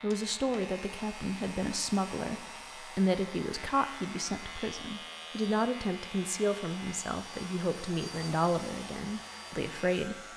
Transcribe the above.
There was a story that the captain had been a smuggler, and that if he was caught, he'd be sent to prison. He did not attempt to conceal from himself that he hoped to meet Rendoliver again, afraid